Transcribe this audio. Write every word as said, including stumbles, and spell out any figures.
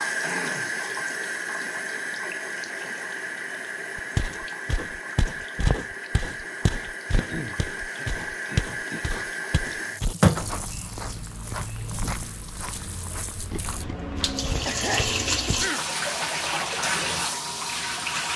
(no speech)